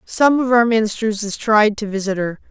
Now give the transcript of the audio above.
Some of our ministers has tried to visit her,